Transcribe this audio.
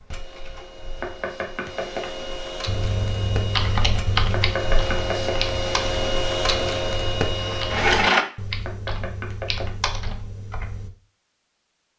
(no speech)